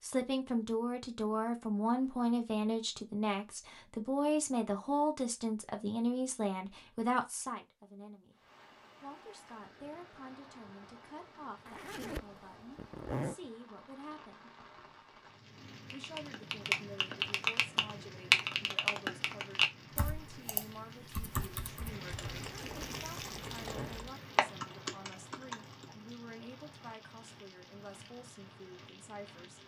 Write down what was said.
Slipping from door to door, from one point of vantage to the next, the boys made the whole distance of the enemy's land without sight of an enemy. Walter Scott thereupon determined to cut off that critical button and see what would happen. We shuddered to think of Millie with her voice modulated and her elbows covered, pouring tea in the marble teepee with tree murderers. We thought at the time that her luck descended upon us three, and we were enabled to buy costlier and less wholesome food than ciphers.